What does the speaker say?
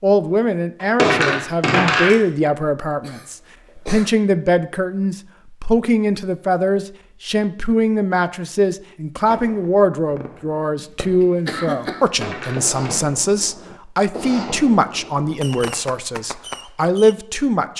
Old women in amateurs have invaded the upper apartments, pinching the bed curtains, poking into the feathers, shampooing the mattresses, and clapping the wardrobe drawers to and fro. Fortunate in some senses. I feed too much on the inward sources. I live too much